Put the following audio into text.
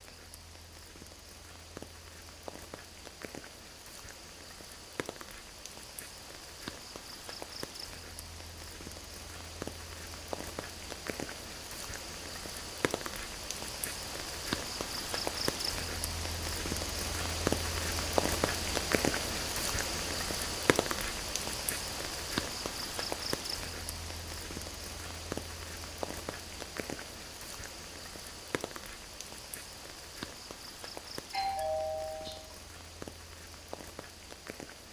(no speech)